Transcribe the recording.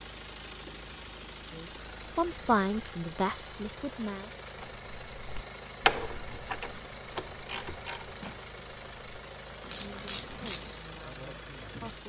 one finds in the vast liquid mass.